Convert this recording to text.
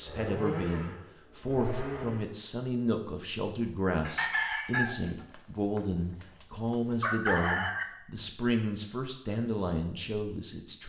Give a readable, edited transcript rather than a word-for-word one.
had ever been, forth from its sunny nook of sheltered grass, innocent, golden, calm as the dawn, the spring's first dandelion chose its